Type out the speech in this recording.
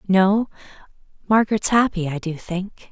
No, Margaret's happy, I do think.